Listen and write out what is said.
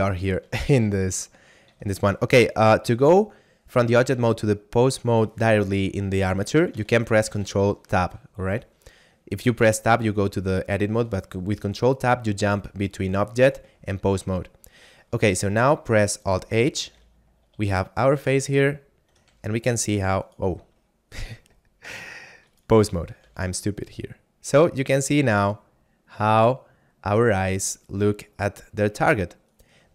are here in this one. Okay, to go from the object mode to the pose mode directly in the armature, you can press Control Tab, all right? If you press Tab, you go to the edit mode, but with Control Tab, you jump between object and pose mode. Okay, so now press Alt H. We have our face here, and we can see how, oh, pose mode. I'm stupid here. So you can see now how our eyes look at their target.